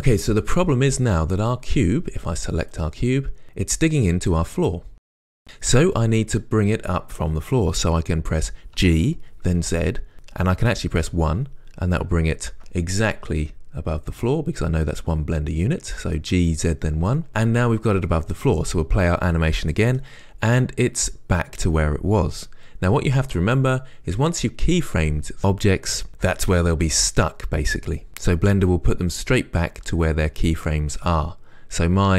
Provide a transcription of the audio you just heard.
Okay, so the problem is now that our cube, if I select our cube, it's digging into our floor. So I need to bring it up from the floor. So I can press G, then Z, and I can actually press 1, and that will bring it exactly above the floor because I know that's one Blender unit. So G, Z, then 1. And now we've got it above the floor. So we'll play our animation again, and it's back to where it was. Now what you have to remember is once you've keyframed objects, that's where they'll be stuck basically. So Blender will put them straight back to where their keyframes are. So my